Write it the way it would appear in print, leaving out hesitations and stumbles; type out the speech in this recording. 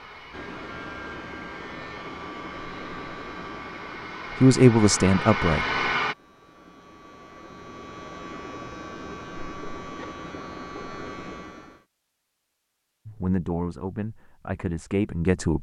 He was able to stand upright. When the door was open, I could escape and get to a